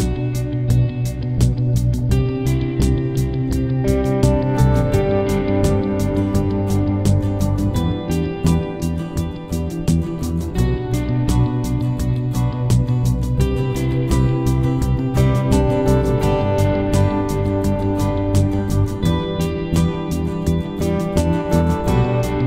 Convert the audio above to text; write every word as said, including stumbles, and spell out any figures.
(no speech)